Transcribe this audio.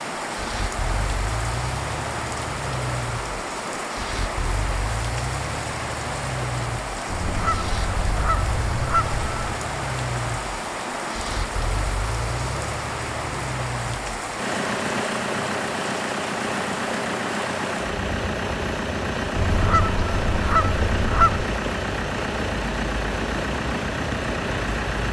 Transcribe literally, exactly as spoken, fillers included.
(no speech)